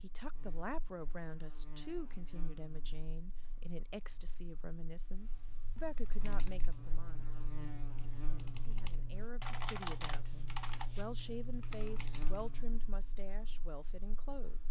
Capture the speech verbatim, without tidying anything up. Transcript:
He tucked the lap robe round us, too, continued Emma Jane, in an ecstasy of reminiscence. Rebecca could not make up her mind. He had an air of the city about him, well-shaven face, well-trimmed mustache, well-fitting clothes.